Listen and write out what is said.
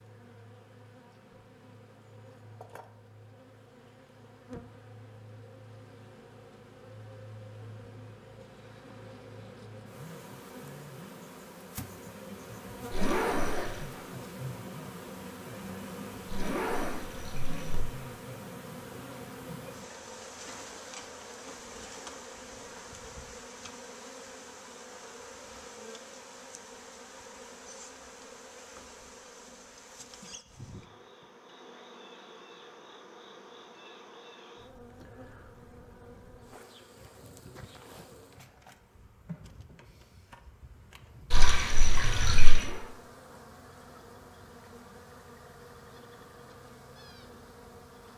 (no speech)